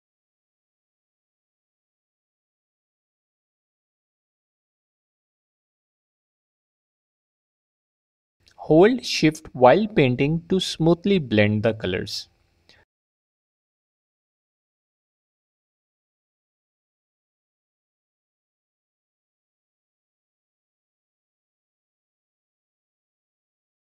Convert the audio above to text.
Hold Shift while painting to smoothly blend the colors.